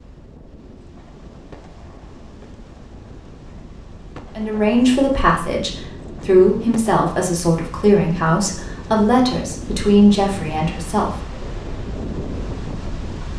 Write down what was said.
And arrange for the passage, through himself as a sort of clearinghouse, of letters between Geoffrey and herself.